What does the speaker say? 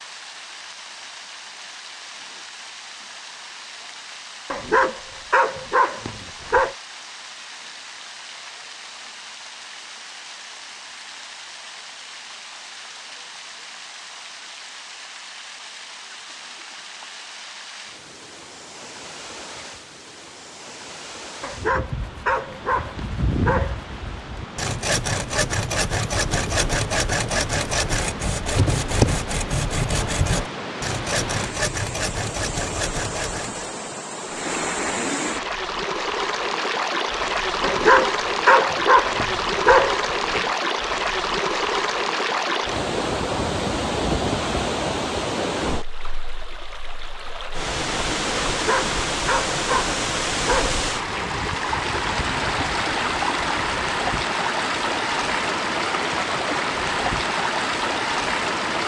(no speech)